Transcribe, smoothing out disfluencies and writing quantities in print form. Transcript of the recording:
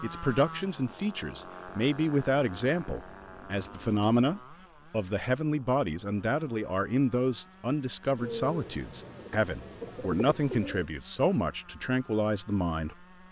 its productions and features may be without example, as the phenomena of the heavenly bodies undoubtedly are in those undiscovered solitudes, heaven, where nothing contributes so much to tranquilize the mind